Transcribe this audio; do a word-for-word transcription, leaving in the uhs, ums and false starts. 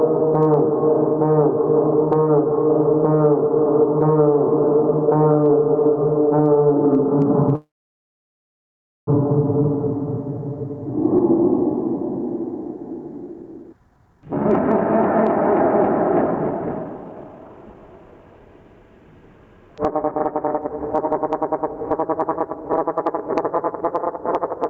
(no speech)